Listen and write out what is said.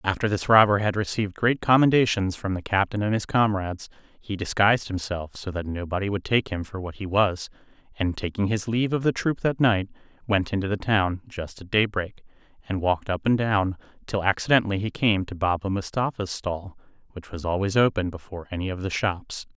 After this robber had received great commendations from the captain and his comrades, he disguised himself so that nobody would take him for what he was, and taking his leave of the troop that night, went into the town just at daybreak, and walked up and down till accidentally he came to Baba Mustapha's stall, which was always open before any of the shops.